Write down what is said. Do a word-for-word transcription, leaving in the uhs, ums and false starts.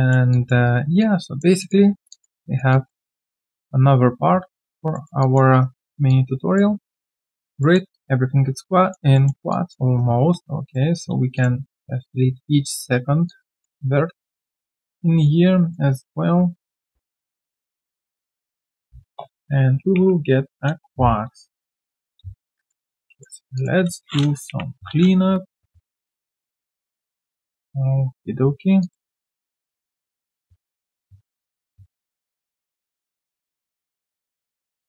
And uh, yeah, so basically we have another part for our main tutorial. Great, everything is quad in quads almost. Okay, so we can delete each second vert in here as well, and we will get a quad. Let's do some cleanup. Okie dokie.